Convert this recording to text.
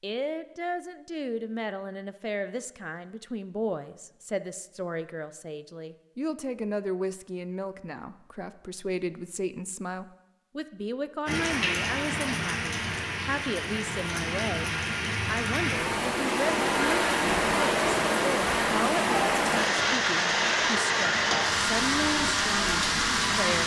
"It doesn't do to meddle in an affair of this kind between boys," said the Story Girl sagely. "You'll take another whiskey and milk now," Kraft persuaded with Satan's smile. With Bewick on my knee, I was unhappy. Happy at least in my way. I wondered if he read my face, all at once turned spooky. He struck suddenly and strongly. Prayer